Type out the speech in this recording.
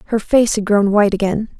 Her face had grown white again.